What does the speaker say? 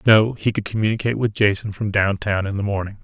No, he could communicate with Jason from downtown in the morning.